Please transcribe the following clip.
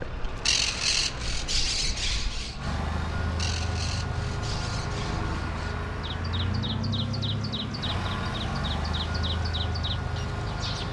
(no speech)